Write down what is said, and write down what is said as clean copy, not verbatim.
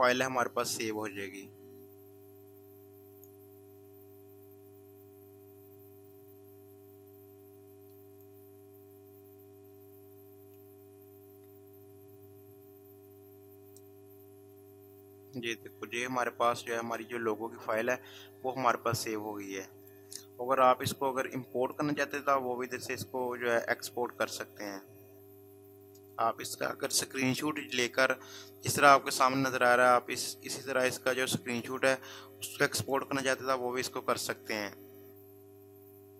File है हमारे पास save हो जाएगी। ये देखो ये हमारे पास जो है हमारी जो लोगो की फाइल है वो हमारे पास सेव हो गई है। अगर आप इसको अगर इंपोर्ट करना चाहते तो वो भी इधर से इसको जो है एक्सपोर्ट कर सकते हैं। आप इसका अगर स्क्रीनशॉट लेकर इस तरह आपके सामने नज़र आ रहा है, आप इसी तरह इसका जो स्क्रीनशॉट है उसको एक्सपोर्ट करना चाहते तो वो भी इसको कर सकते हैं।